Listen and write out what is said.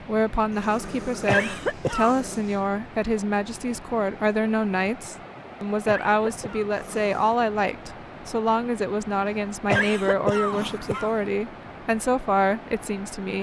Whereupon the housekeeper said, "Tell us, Señor, at His Majesty's court are there no knights?" And was that I was to be let say all I liked, so long as it was not against my neighbour or your worship's authority. And so far, it seems to me,